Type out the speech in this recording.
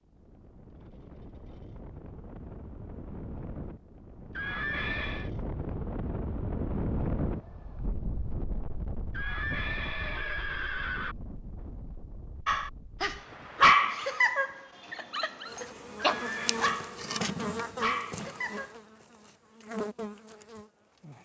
(no speech)